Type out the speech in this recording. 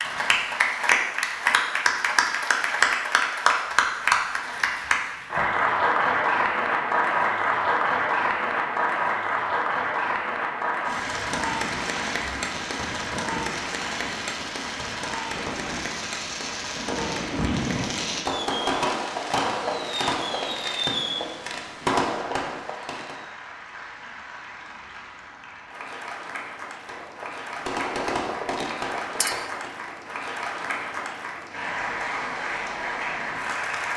(no speech)